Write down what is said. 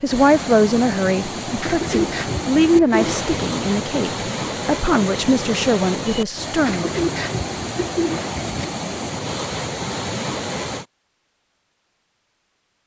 His wife rose in a hurry and curtsied, leaving the knife sticking in the cake, upon which Mr. Sherwin, with a stern